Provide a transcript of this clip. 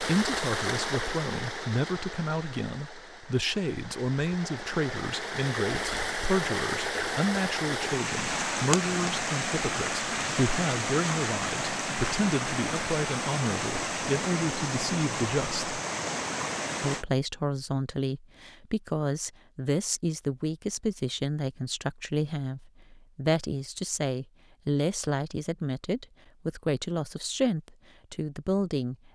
Into Tartarus were thrown, never to come out again, the shades or manes of traitors, ingrates, perjurers, unnatural children, murderers, and hypocrites, who had during their lives pretended to be upright and honorable in order to deceive the just. They placed horizontally, because this is the weakest position they can structurally have. That is to say, less light is admitted, with greater loss of strength, to the building